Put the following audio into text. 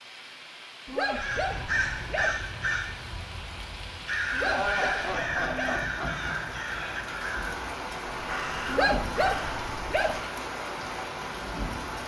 (no speech)